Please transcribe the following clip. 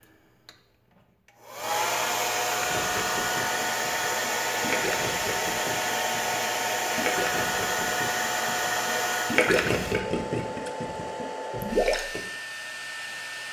(no speech)